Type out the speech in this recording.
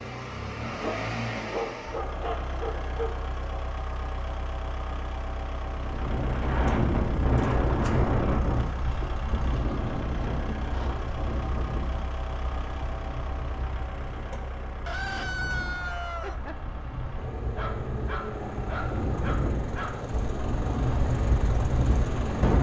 (no speech)